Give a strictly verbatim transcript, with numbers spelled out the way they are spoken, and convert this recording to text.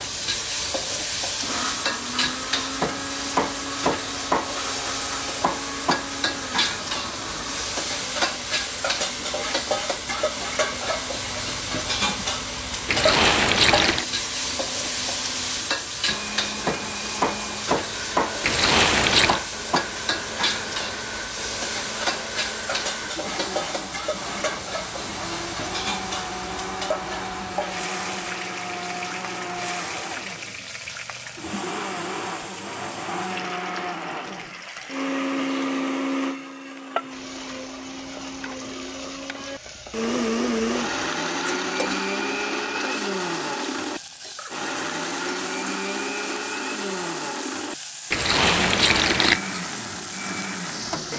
(no speech)